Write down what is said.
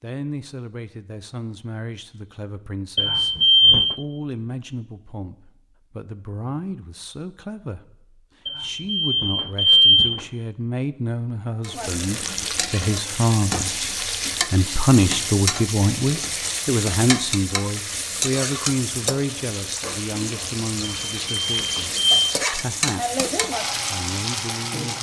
Then they celebrated their son's marriage to the clever princess with all imaginable pomp. But the bride was so clever. She would not rest until she had made known her husband to his father and punished the wicked white witch. It was a handsome boy. The other queens were very jealous that the youngest among them should be so fortunate. Perhaps I may believe